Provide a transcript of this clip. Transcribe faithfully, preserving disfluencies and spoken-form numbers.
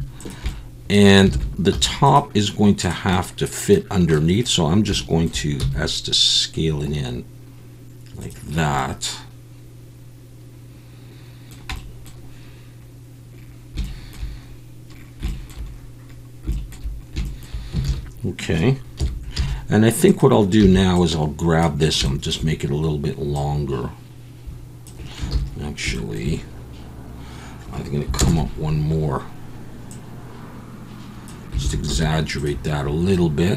And the top is going to have to fit underneath, so I'm just going to, as to scale it in like that. Okay, and I think what I'll do now is I'll grab this and just make it a little bit longer. Actually, I'm going to come up one more. Just exaggerate that a little bit.